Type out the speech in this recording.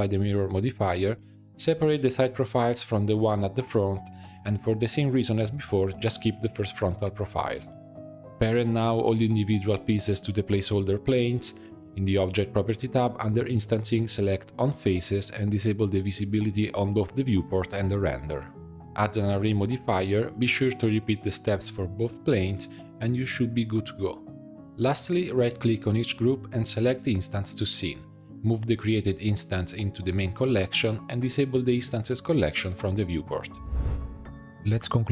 by the mirror modifier, separate the side profiles from the one at the front, and for the same reason as before, just keep the first frontal profile. Parent now all the individual pieces to the placeholder planes. In the Object Property tab, under Instancing, select On Faces and disable the visibility on both the viewport and the render. Add an array modifier, be sure to repeat the steps for both planes, and you should be good to go. Lastly, right-click on each group and select Instance to Scene. Move the created instance into the main collection and disable the Instances collection from the viewport. Let's conclude